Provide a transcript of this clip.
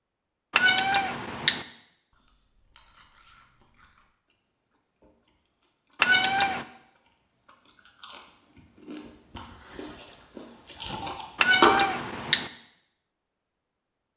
(no speech)